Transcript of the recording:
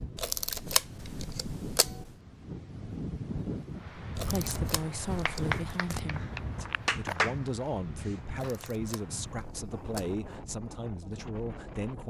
Placed the boy sorrowfully behind him. It wanders on through paraphrases of scraps of the play, sometimes literal, then quite